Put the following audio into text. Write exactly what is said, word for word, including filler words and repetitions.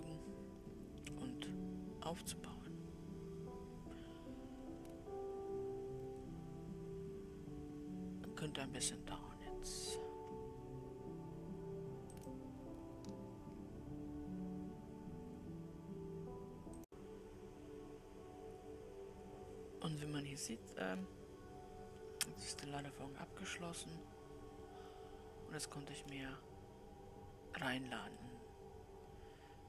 und aufzubauen. Könnte ein bisschen dauern jetzt. Und wie man hier sieht, ähm, jetzt ist der Ladevorgang abgeschlossen und jetzt konnte ich mir reinladen.